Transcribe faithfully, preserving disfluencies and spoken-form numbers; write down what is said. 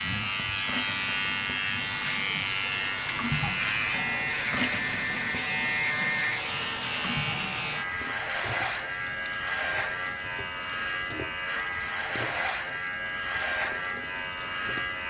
(no speech)